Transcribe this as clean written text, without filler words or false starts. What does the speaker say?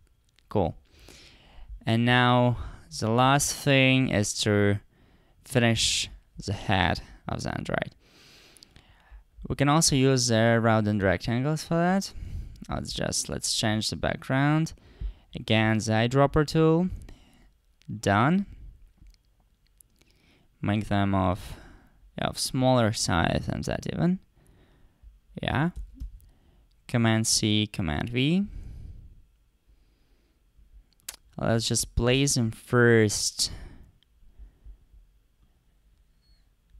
Cool. And now the last thing is to finish the head of the Android. We can also use the round and rectangles for that. Let's change the background. Again, the eyedropper tool. Done. Make them of smaller size than that even. Yeah. Command C, Command V. Let's just place them first